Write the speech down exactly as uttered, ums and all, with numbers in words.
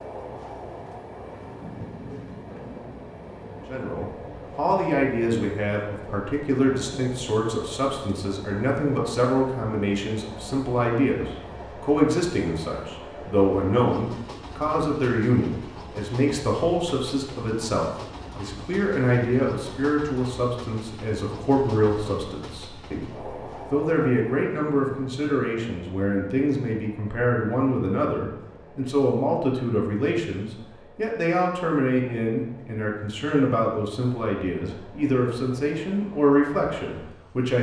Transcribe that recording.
In general, all the ideas we have of particular distinct sorts of substances are nothing but several combinations of simple ideas, coexisting as such, though unknown, cause of their union, as makes the whole subsist of itself, as clear an idea of spiritual substance as of corporeal substance. Though there be a great number of considerations wherein things may be compared one with another, and so a multitude of relations, yet they all terminate in and are concerned about those simple ideas, either of sensation or reflection, which I